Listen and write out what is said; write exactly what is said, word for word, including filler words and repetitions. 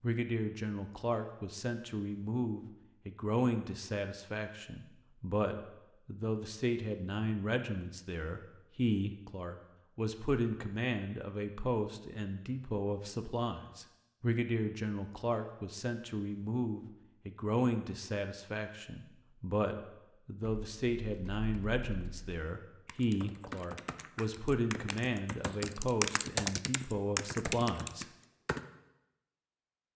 Brigadier General Clark was sent to remove a growing dissatisfaction, but though the state had nine regiments there, he, Clark, was put in command of a post and depot of supplies. Brigadier General Clark was sent to remove a growing dissatisfaction, but though the state had nine regiments there, he, Clark, was put in command of a post and depot of supplies.